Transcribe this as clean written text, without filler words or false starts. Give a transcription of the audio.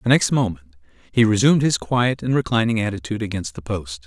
The next moment, he resumed his quiet and reclining attitude against the post.